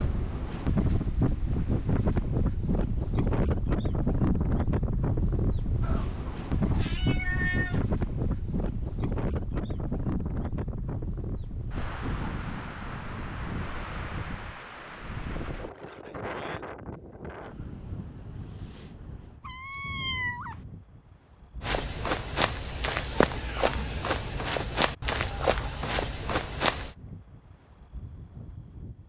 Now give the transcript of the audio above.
(no speech)